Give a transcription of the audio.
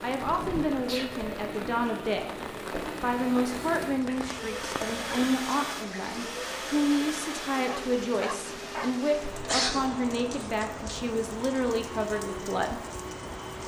I have often been awakened at the dawn of day by the most heartrending shrieks of an own aunt of mine, who used to tie it to a joist and whip upon her naked back till she was literally covered with blood.